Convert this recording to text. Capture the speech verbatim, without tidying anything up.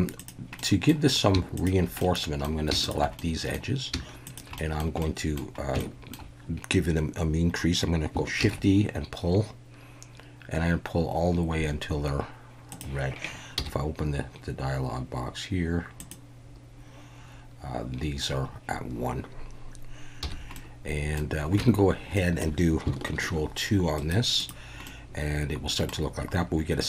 To give this some reinforcement, I'm going to select these edges, and I'm going to uh, give it a, a mean crease. I'm going to go Shift D and pull, and I'm going to pull all the way until they're red. If I open the, the dialog box here, uh, these are at one. And uh, we can go ahead and do Control two on this, and it will start to look like that, but we get a